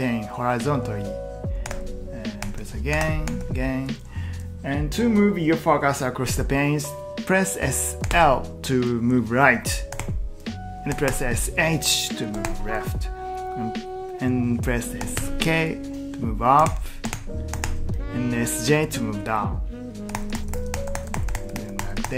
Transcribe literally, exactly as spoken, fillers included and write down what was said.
again horizontally. And press again, again. And to move your focus across the panes, press S L to move right. And press S H to move left. And, and press S K to move up. And S J to move down.